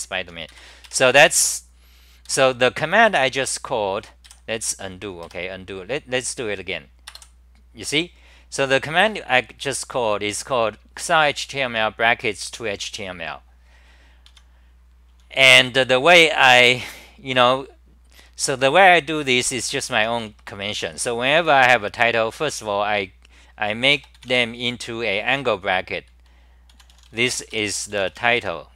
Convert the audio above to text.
spy domain. So the command I just called, let's undo. Okay, undo. Let's do it again. You see? So the command I just called is called XAML brackets to HTML. And the way I do this is just my own convention. So whenever I have a title, first of all, I make them into an angle bracket. This is the title.